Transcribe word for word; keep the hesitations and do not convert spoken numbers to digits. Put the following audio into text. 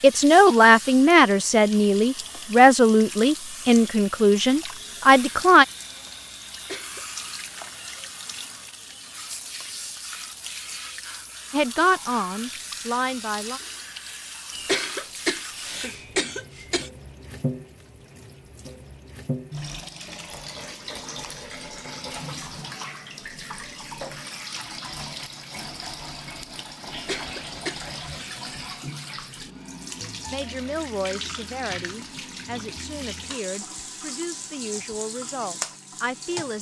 "It's no laughing matter," said Neely, resolutely. "In conclusion, I decline." Had got on, line by line. Major Milroy's severity, as it soon appeared, produced the usual result. I feel as